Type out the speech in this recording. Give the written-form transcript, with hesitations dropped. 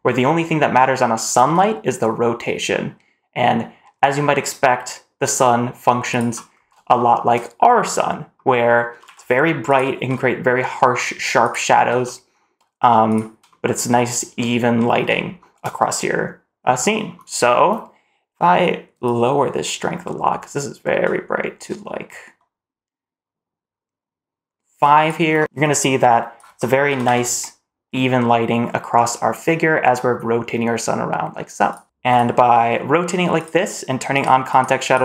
where the only thing that matters on a sunlight is the rotation. And as you might expect, the sun functions a lot like our sun, where it's very bright and can create very harsh, sharp shadows, but it's nice, even lighting across your scene. So if I lower this strength a lot, because this is very bright, to like 5 here, you're going to see that it's a very nice, even lighting across our figure as we're rotating our sun around like so. And by rotating it like this and turning on context shadows